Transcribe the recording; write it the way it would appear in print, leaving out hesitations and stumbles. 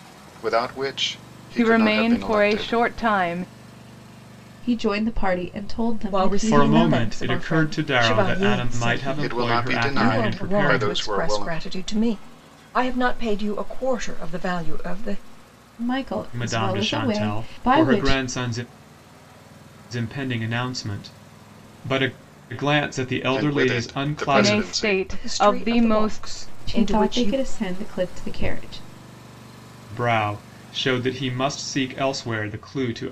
without which he remained for a short time. He joined the party and told them for a moment it occurred to Darrow that Adam might have employed her accurately and prepared to express gratitude to me. I have not paid you a quarter of the value of the... Michael, Madame de Chantal, for her grandson's impending announcement. But a glance at the elder lady's unclouded in a state of the most... She thought they could ascend the cliff to the carriage. Brow showed that he must seek elsewhere the clue to